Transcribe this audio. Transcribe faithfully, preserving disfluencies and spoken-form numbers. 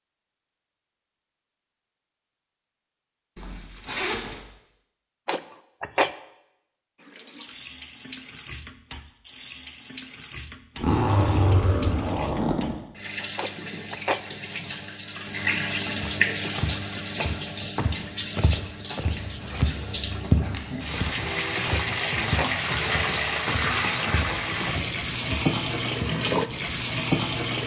(no speech)